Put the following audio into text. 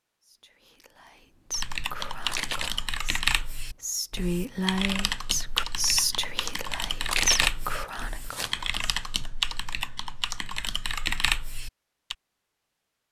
Streetlight Chronicles. Streetlight Chronicles.